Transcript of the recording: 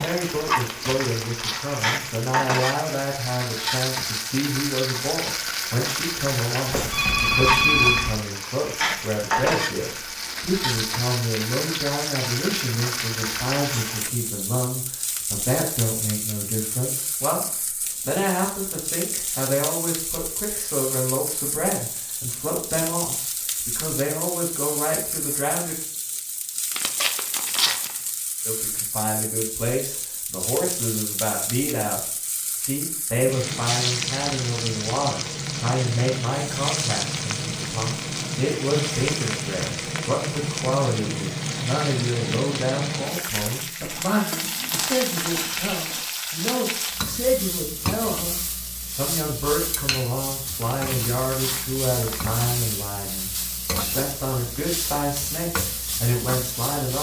Harry got this photo with the car, so now allowed I'd have a chance to see who was aboard when she come along, because she was coming close, right there. People would call me a low-down abolitionist with advising to keep her mum, but that don't make no difference. Well, then I happen to think how they always put quicksilver in loaves of bread and float them off, because they always go right through the drowning. If we can find a good place, the horses is about beat out. See, they was finally paddling over the water, trying to make my contact into the pump. It was paper bread. What the quality is, none of your low-down fault, Molly. But Martin, you said you wouldn't tell. No, you said you wouldn't tell her. Some young birds come along, flying a yard or two at a time and lying. I stepped on a good-sized snake, and it went sliding off.